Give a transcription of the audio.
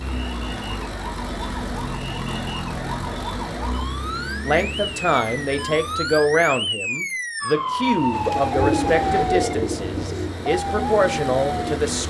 length of time they take to go round him, the cube of the respective distances is proportional to the